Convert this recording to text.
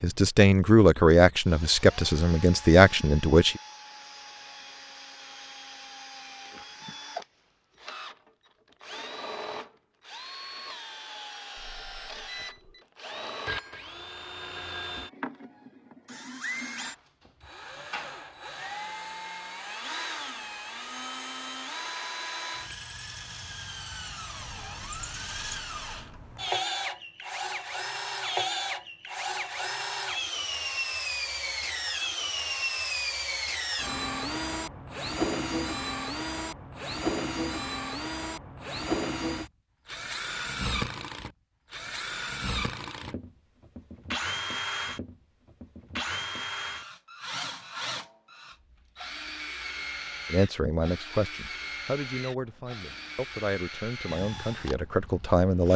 His disdain grew like a reaction of his skepticism against the action into which he... Answering my next question. How did you know where to find me? I felt that I had returned to my own country at a critical time in the life